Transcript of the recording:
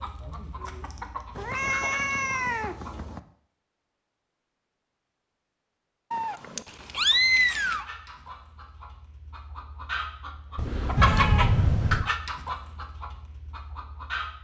(no speech)